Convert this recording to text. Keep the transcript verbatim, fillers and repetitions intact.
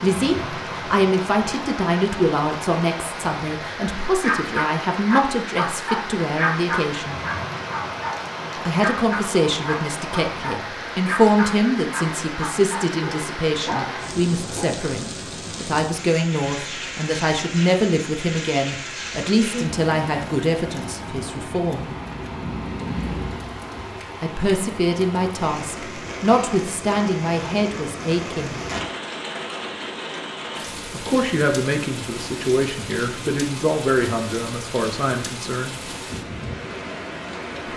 Lizzie, I am invited to dine at Willard's on next Sunday, and positively I have not a dress fit to wear on the occasion. I had a conversation with Mister Ketley, informed him that since he persisted in dissipation, we must separate, that I was going north, and that I should never live with him again, at least until I had good evidence of his reform. I persevered in my task, notwithstanding my head was aching. Of course you have the makings of the situation here, but it is all very humdrum as far as I am concerned.